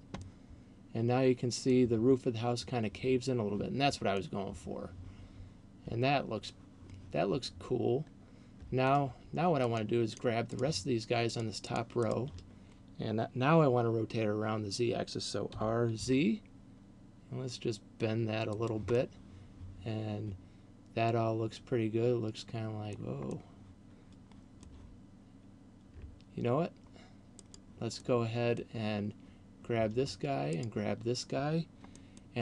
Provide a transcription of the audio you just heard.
And now you can see the roof of the house kind of caves in a little bit, and that's what I was going for. And that looks cool. Now what I want to do is grab the rest of these guys on this top row, and now I want to rotate it around the Z-axis. So RZ, and let's just bend that a little bit, and that all looks pretty good. It looks kind of like, whoa. You know what? Let's go ahead and grab this guy and grab this guy,